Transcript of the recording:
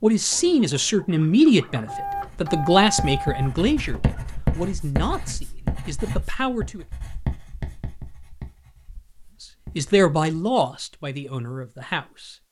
What is seen is a certain immediate benefit that the glassmaker and glazier get. What is not seen is that the power to is thereby lost by the owner of the house.